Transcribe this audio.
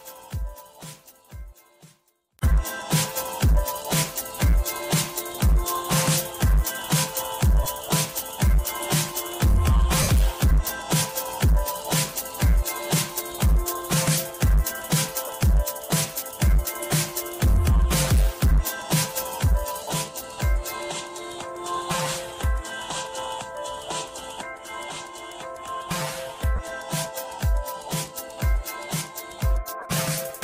(no speech)